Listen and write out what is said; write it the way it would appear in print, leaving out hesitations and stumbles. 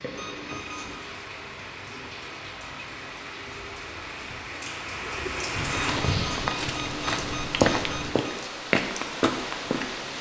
(no speech)